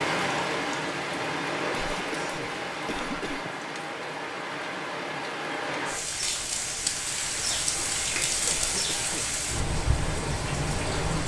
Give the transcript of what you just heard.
(no speech)